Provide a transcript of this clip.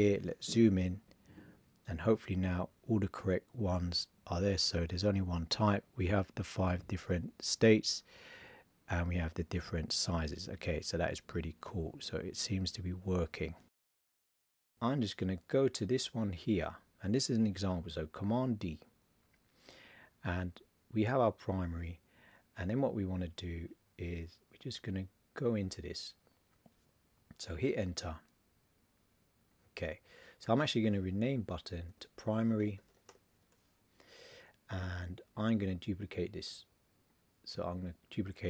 here, let's zoom in, and hopefully now all the correct ones are there. So there's only one type. We have the 5 different states and we have the different sizes. Okay, so that is pretty cool. So it seems to be working. I'm just going to go to this one here, and this is an example. So Command D, and we have our primary, and then what we want to do is we're just going to go into this. So hit enter. Okay, so I'm actually going to rename button to primary, and I'm going to duplicate this. So I'm going to duplicate